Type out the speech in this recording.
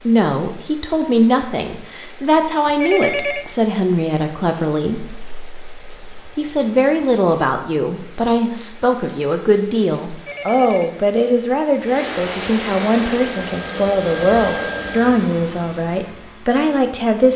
"No, he told me nothing. That's how I knew it," said Henrietta cleverly. "He said very little about you, but I spoke of you a good deal." "Oh, but it is rather dreadful to think how one person can spoil the world. Drawing room is all right, but I like to have this